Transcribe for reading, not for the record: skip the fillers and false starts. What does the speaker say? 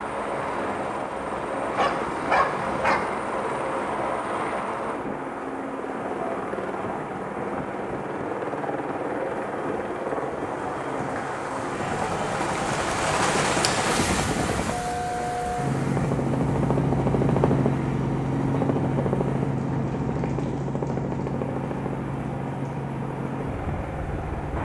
(no speech)